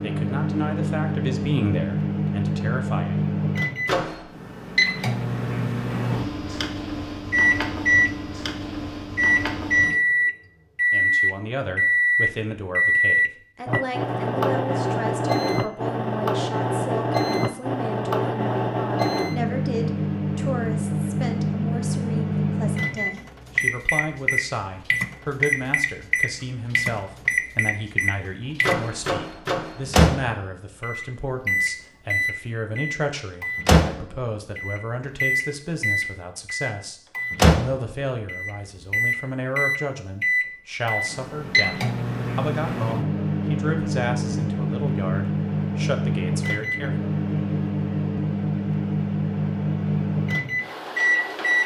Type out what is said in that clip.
They could not deny the fact of his being there, and to terrify him. And two on the other, within the door of the cave. At length, Embla was dressed in purple and white shot silk and muslim mantle and white bonnet. Never did tourists spend a more serene and pleasant day. She replied with a sigh, her good master, Cassim himself, and that he could neither eat nor speak. This is a matter of the first importance, and for fear of any treachery, I propose that whoever undertakes this business without success, even though the failure arises only from an error of judgment, shall suffer death. Abba got home. He drove his asses into a little yard, shut the gates very carefully.